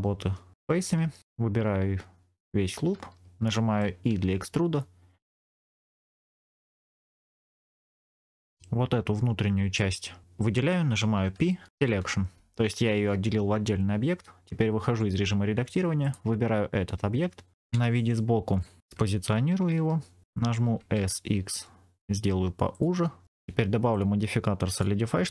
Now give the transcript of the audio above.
работы с фейсами. Выбираю весь луп, нажимаю И для экструда. Вот эту внутреннюю часть выделяю, нажимаю P, Selection. То есть я ее отделил в отдельный объект. Теперь выхожу из режима редактирования, выбираю этот объект. На виде сбоку позиционирую его, нажму SX, сделаю поуже. Теперь добавлю модификатор Solidify,